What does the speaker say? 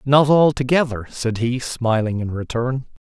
"Not altogether," said he, smiling in return.